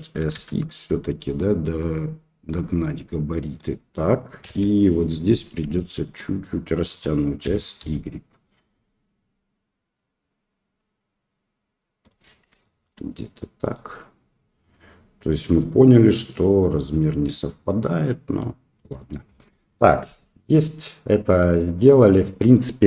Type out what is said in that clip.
SX все-таки, да, догнать габариты. Так, и вот здесь придется чуть-чуть растянуть SY. Где-то так. То есть мы поняли, что размер не совпадает, но ладно. Так, есть это сделали, в принципе.